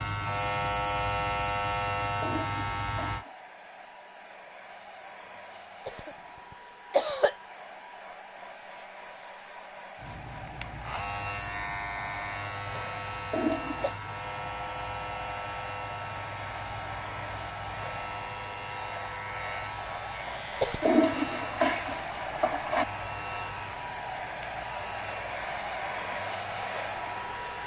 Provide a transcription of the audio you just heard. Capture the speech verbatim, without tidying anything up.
(no speech)